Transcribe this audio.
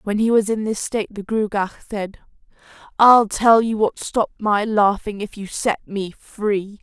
When he was in this state, the Gruagach said, "I'll tell you what stopped my laughing if you set me free."